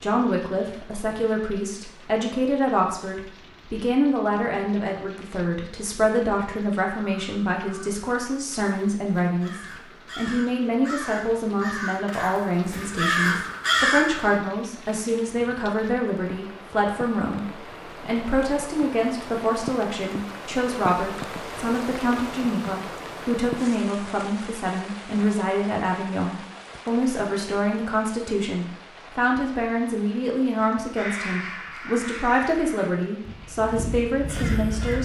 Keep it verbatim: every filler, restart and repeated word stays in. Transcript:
John Wycliffe, a secular priest, educated at Oxford, began in the latter end of Edward the Third to spread the doctrine of Reformation by his discourses, sermons, and writings, and he made many disciples amongst men of all ranks and stations. The French cardinals, as soon as they recovered their liberty, fled from Rome, and protesting against the forced election, chose Robert, son of the Count of Geneva, who took the name of Clement the Seventh and resided at Avignon. The onus of restoring the Constitution found his barons immediately in arms against him, was deprived of his liberty, saw his favorites, his ministers,